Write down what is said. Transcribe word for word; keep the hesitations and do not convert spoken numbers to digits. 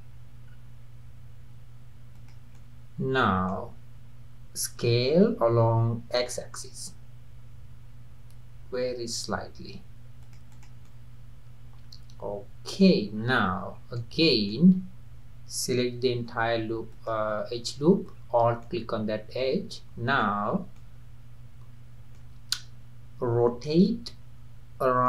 Now scale along x-axis very slightly. Okay, now again select the entire loop, uh, edge loop, alt click on that edge. Now rotate around